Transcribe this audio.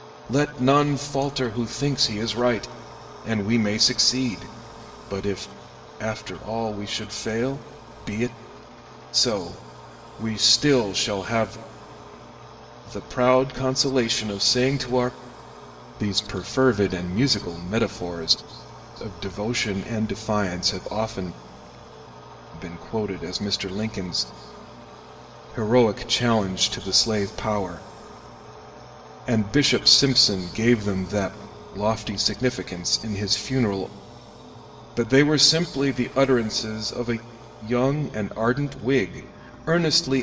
Let none falter who thinks he is right, and we may succeed. But if, after all, we should fail, be it so, we still shall have the proud consolation of saying to our these perfervid and musical metaphors of devotion and defiance have often been quoted as Mr. Lincoln's heroic challenge to the slave power, and Bishop Simpson gave them that lofty significance in his funeral, but they were simply the utterances of a young and ardent Whig, earnestly